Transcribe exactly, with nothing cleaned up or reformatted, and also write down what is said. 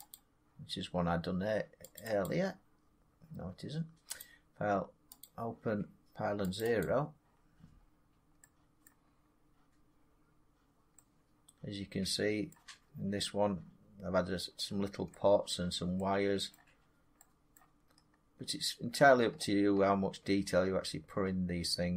which is one I'd done there earlier. No, it isn't. File, open pylon zero. As you can see in this one, I've added some little pots and some wires, but it's entirely up to you how much detail you actually put in these things.